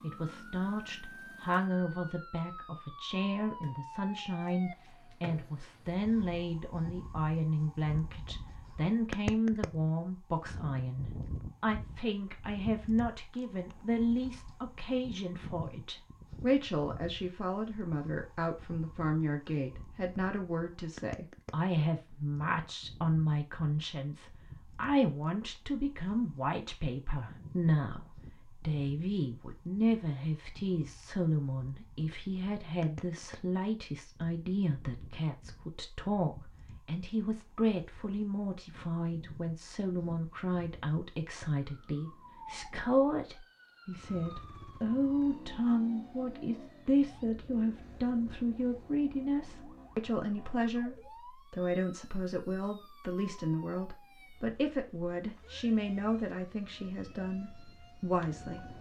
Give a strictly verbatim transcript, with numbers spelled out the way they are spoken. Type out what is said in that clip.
It was starched, hung over the back of a chair in the sunshine, and was then laid on the ironing blanket. Then came the warm box iron. I think I have not given the least occasion for it. Rachel, as she followed her mother out from the farmyard gate, had not a word to say. I have much on my conscience. I want to become white paper. Now, Davy would never have teased Solomon if he had had the slightest idea that cats could talk, and he was dreadfully mortified when Solomon cried out excitedly. "Scored!" he said. "Oh, Tom, what is this that you have done through your greediness?" "Rachel, any pleasure? Though I don't suppose it will, the least in the world. But if it would, she may know that I think she has done wisely."